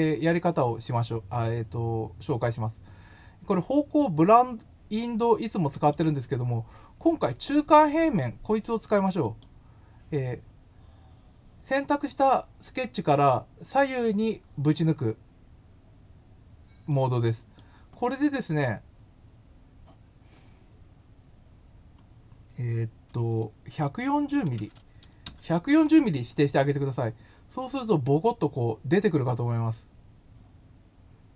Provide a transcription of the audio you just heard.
やり方をしましょう。紹介します。これ方向ブラインドいつも使ってるんですけども、今回中間平面こいつを使いましょう。選択したスケッチから左右にぶち抜くモードです。これでですね、140ミリ指定してあげてください。そうするとボコッとこう出てくるかと思います。